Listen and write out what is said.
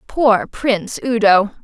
Poor Prince Udo.